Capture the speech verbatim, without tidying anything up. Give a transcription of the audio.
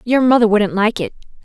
Your mother wouldn't like it.